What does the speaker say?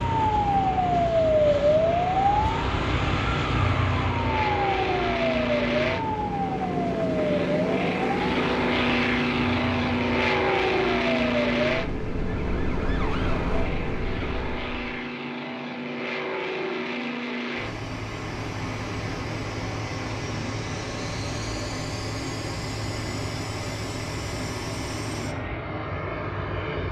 (no speech)